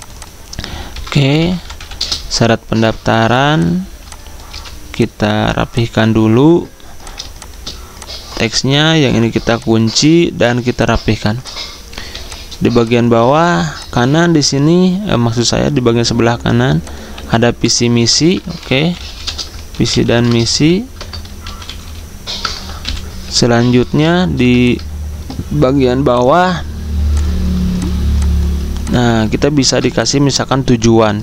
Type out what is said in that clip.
Oke, syarat pendaftaran kita rapihkan dulu, teksnya yang ini kita kunci dan kita rapihkan. Di bagian bawah kanan di sini, maksud saya di bagian sebelah kanan ada visi misi. Oke, visi dan misi. Selanjutnya di bagian bawah, nah kita bisa dikasih misalkan tujuan